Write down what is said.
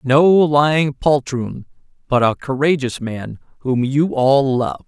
no lying poltroon, but a courageous man whom you all love.